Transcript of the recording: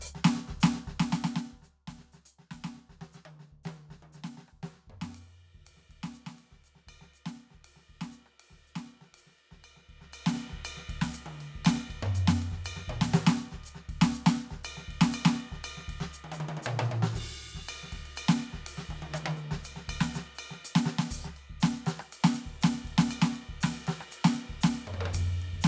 (no speech)